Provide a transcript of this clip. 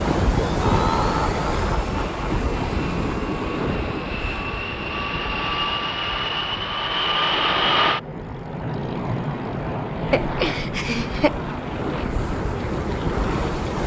(no speech)